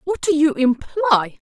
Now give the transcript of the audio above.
What do you imply?